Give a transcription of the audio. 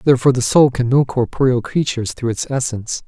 Therefore the soul can know corporeal creatures through its essence.